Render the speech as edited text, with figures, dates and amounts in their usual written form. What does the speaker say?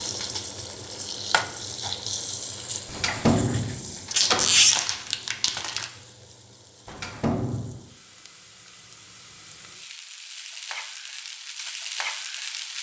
(no speech)